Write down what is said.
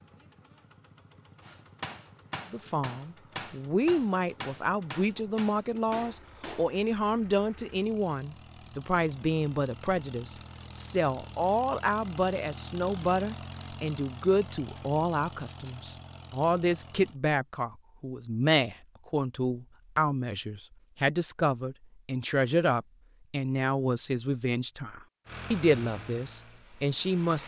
the farm, we might without breach of the market laws or any harm done to anyone, the price being but a prejudice, sell all our butter as snow butter and do good to all our customers. All this Kit Babcock, who was mad according to our measures, had discovered and treasured up, and now was his revenge time. He did love this, and she must